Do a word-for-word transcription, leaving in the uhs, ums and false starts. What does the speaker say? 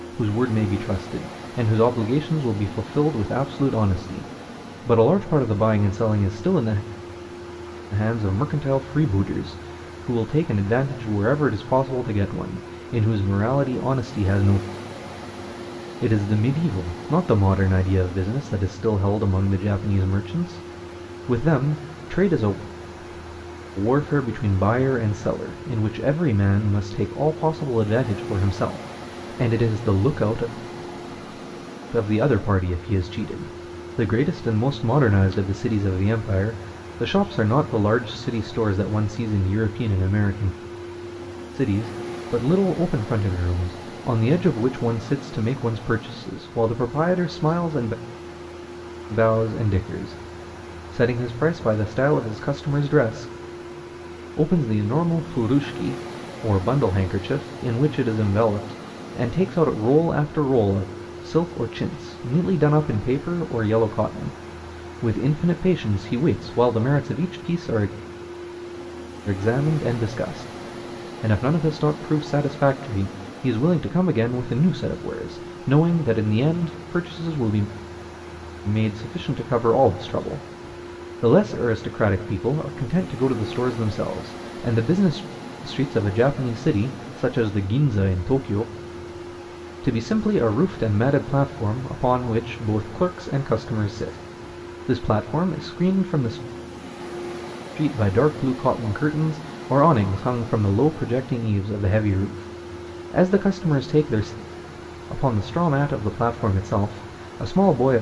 whose word may be trusted, and whose obligations will be fulfilled with absolute honesty. But a large part of the buying and selling is still in the hands of mercantile freebooters, who will take an advantage wherever it is possible to get one, in whose morality honesty has no... It is the medieval, not the modern idea of business that is still held among the Japanese merchants. With them, trade is a warfare between buyer and seller, in which every man must take all possible advantage for himself, and it is the lookout of the other party if he is cheated. The greatest and most modernized of the cities of the empire, the shops are not the large city stores that one sees in European and American cities, but little open-fronted rooms, on the edge of which one sits to make one's purchases, while the proprietor smiles and bows and dickers, setting his price by the style of his customer's dress, opens the normal furushiki, or bundle handkerchief, in which it is enveloped, and takes out roll after roll of silk or chintz, neatly done up in paper or yellow cotton. With infinite patience he waits while the merits of each piece are examined and discussed, and if none of his stock proves satisfactory, he is willing to come again with a new set of wares, knowing that in the end purchases will be made sufficient to cover all his trouble. The less aristocratic people are content to go to the stores themselves, and the business streets of a Japanese city, such as the Ginza in Tokyo, to be simply a roofed and matted platform upon which both clerks and customers sit. This platform is screened from the street by dark blue cotton curtains or awnings hung from the low projecting eaves of the heavy roof. As the customers take their seat upon the straw mat of the platform itself, a small boy